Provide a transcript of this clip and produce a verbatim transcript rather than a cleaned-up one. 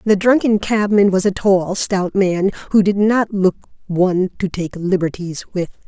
The drunken cabman was a tall, stout man who did not look one to take liberties with.